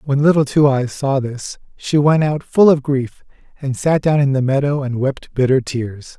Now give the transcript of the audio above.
When Little Two Eyes saw this, she went out full of grief and sat down in the meadow and wept bitter tears.